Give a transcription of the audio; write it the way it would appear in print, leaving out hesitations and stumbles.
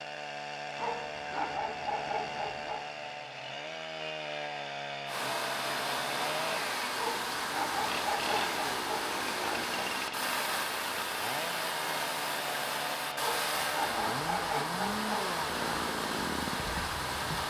(no speech)